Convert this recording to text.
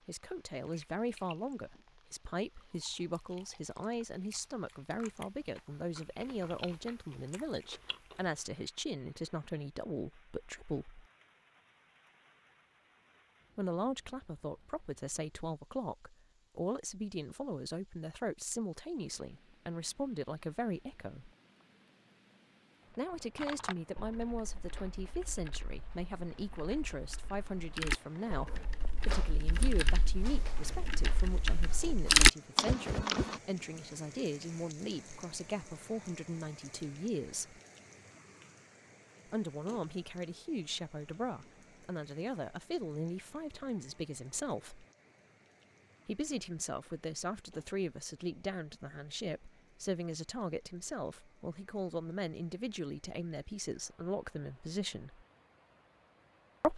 His coat-tail is very far longer, his pipe, his shoe buckles, his eyes and his stomach very far bigger than those of any other old gentleman in the village, and as to his chin, it is not only double, but triple. When a large clapper thought proper to say 12 o'clock, all its obedient followers opened their throats simultaneously, and responded like a very echo. Now it occurs to me that my memoirs of the 25th century may have an equal interest 500 years from now, particularly in view of that unique perspective from which I have seen the 25th century, entering it as I did in one leap across a gap of 492 years. Under one arm he carried a huge chapeau de bras, and under the other a fiddle nearly 5 times as big as himself. He busied himself with this after the 3 of us had leaped down to the Han ship, serving as a target himself, while he called on the men individually to aim their pieces and lock them in position.